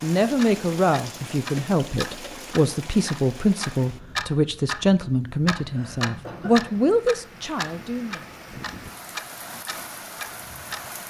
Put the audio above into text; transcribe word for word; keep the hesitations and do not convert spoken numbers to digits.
Never make a row if you can help it, was the peaceable principle to which this gentleman committed himself. What will this child do now?